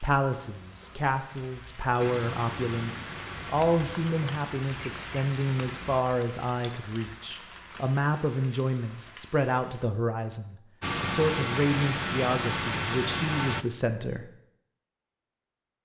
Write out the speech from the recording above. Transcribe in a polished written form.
Palaces, castles, power, opulence, all human happiness extending as far as eye could reach. A map of enjoyments spread out to the horizon, a sort of radiant geography of which he was the center.